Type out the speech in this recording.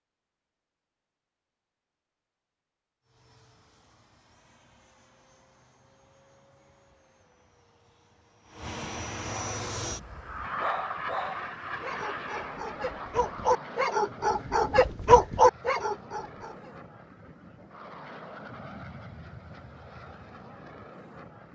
(no speech)